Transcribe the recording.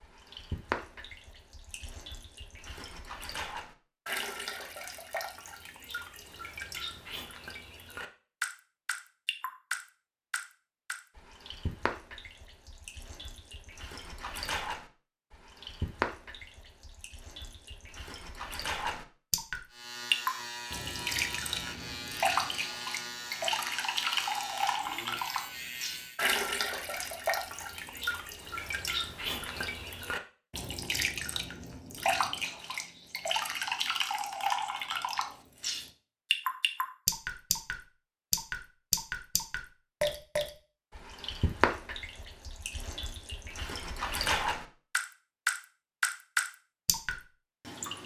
(no speech)